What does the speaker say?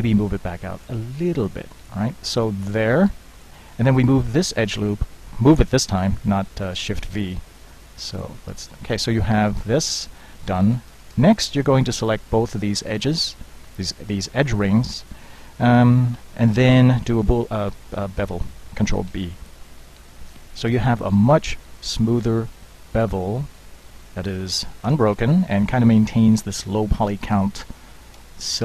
maybe move it back out a little bit. Alright, so there, and then we move this edge loop, move it this time, not Shift V. So okay, so you have this done. Next you're going to select both of these edges, these edge rings, and then do a bevel, Control B. So you have a much smoother bevel that is unbroken and kind of maintains this low poly count